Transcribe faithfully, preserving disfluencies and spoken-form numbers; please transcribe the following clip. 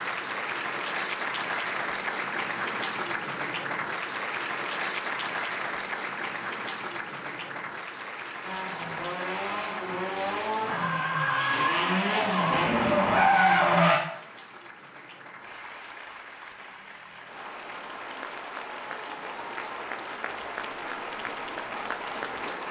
(no speech)